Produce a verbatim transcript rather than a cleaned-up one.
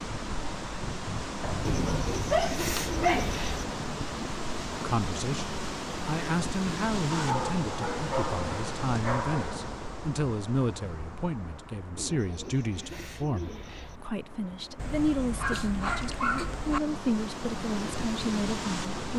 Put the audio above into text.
Conversation. I asked him how he intended to occupy his time in Venice, until his military appointment gave him serious duties to perform. Quite finished. The needle is sticking out just where her little fingers put it the last time she laid it down.